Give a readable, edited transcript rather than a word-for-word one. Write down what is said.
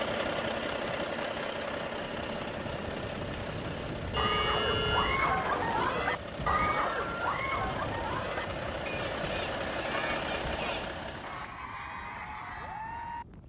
(no speech)